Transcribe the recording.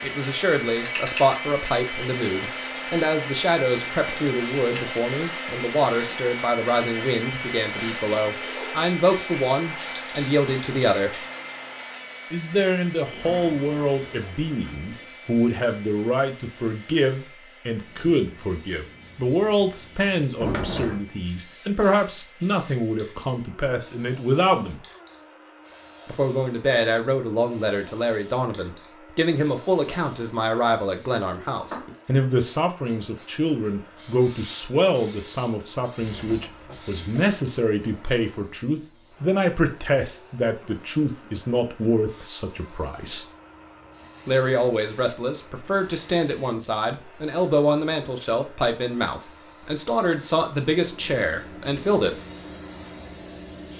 It was assuredly a spot for a pipe and a mood, and as the shadows crept through the wood before me, and the water stirred by the rising wind began to beat below, I invoked the one and yielded to the other. Is there in the whole world a being who would have the right to forgive and could forgive? The world stands on absurdities, and perhaps nothing would have come to pass in it without them. Before going to bed, I wrote a long letter to Larry Donovan, giving him a full account of my arrival at Glenarm House. And if the sufferings of children go to swell the sum of sufferings which was necessary to pay for truth, then I protest that the truth is not worth such a price. Larry, always restless, preferred to stand at one side, an elbow on the mantel-shelf, pipe in mouth, and Stoddard sought the biggest chair and filled it.